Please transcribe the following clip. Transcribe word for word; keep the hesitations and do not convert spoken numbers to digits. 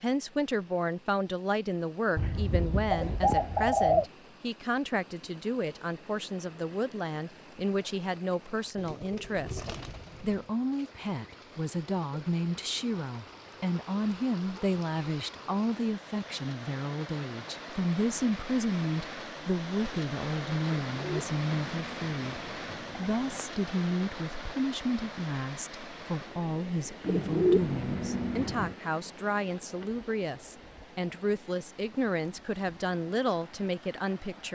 Hence Winterbourne found delight in the work even when, as at present, he contracted to do it on portions of the woodland in which he had no personal interest. Their only pet was a dog named Shiro, and on him they lavished all the affection of their old age. From this imprisonment the wicked old man was never freed. Thus did he meet with punishment at last for all his evil doings. Hintock House dry and salubrious, and ruthless ignorance could have done little to make it unpicturesque.